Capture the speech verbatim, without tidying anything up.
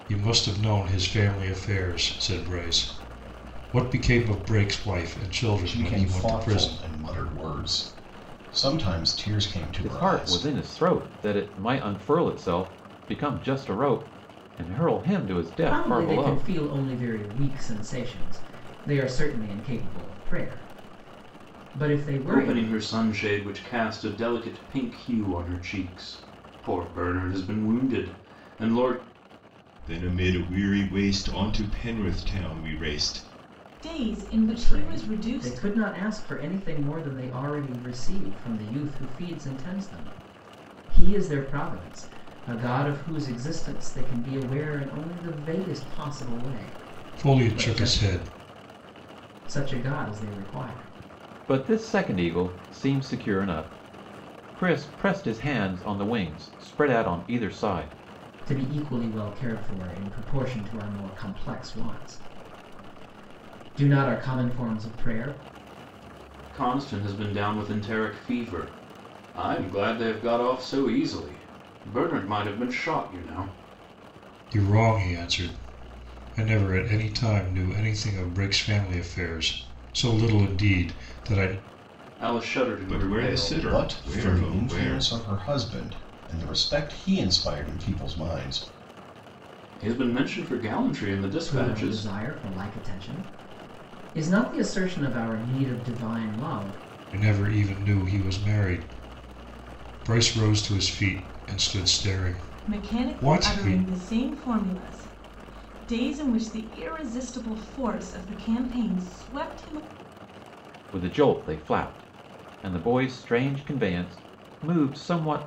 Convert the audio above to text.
"You must have known his family affairs," said Bryce. "What became of Brake's wife and children she when he went to prison?" And muttered words. Sometimes tears came to his her heart eyes. Was in his throat, that it might unfurl itself, become just a rope, and hurl him to his death far below. Probably they can feel only very weak sensations. They are certainly incapable of prayer. But if they were... Opening her sunshade, which cast a delicate pink hue on her cheeks. Poor Bernard has been wounded, and Lord... Then amid a weary waste onto Penrith town we raced. Days in which he was reduced... They could not ask for anything more than they already receive from the youth who feeds and tends them. He is their providence, a god of whose existence they can be aware in only the vaguest possible way. Folliot shook his head. Such a god as they require. But this second eagle seemed secure enough. Chris pressed his hands on the wings, spread out on either side. To be equally well cared for in proportion to our more complex wants. Do not our common forms of prayer? Constant has been down with enteric fever. I am glad they have got off so easily. Bernard might have been shot, you know. You're wrong, he answered. I never at any time knew anything of Brake's family affairs. So little indeed that I... Alice shuddered in her where the What for the influence of her husband, and the respect he inspired in people's minds. He has been mentioned for gallantry in the dispatches. For desire for like attention. Is not the assertion of our need of divine love... I never even knew he was married. Bryce rose to his feet and stood staring. Mechanically what? uttering we... the same formulas. Days in which the irresistible force of the campaign swept him... With a jolt they flapped, and the boy's strange conveyance moved somewhat